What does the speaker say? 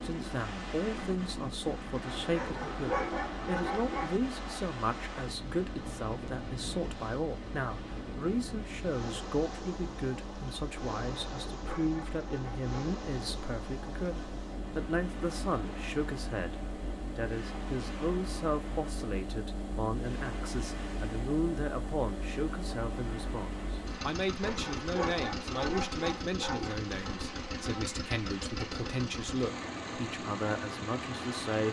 Since then, all things are sought for the sake of the good. It is not reason so much as good itself that is sought by all. Now, reason shows God to be good in such wise as to prove that in him is perfect good. At length the sun shook his head, that is, his own self oscillated on an axis, and the moon thereupon shook herself in response. I made mention of no names, and I wish to make mention of no names, said Mr. Kenbridge with a portentous look. Each other as much as to say,